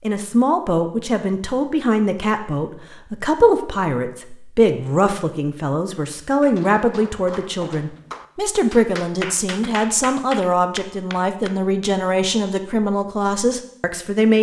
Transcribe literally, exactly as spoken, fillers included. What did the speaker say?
In a small boat which had been towed behind the catboat, a couple of pirates, big, rough-looking fellows, were sculling rapidly toward the children. Mister Briggerland, it seemed, had some other object in life than the regeneration of the criminal classes, for they made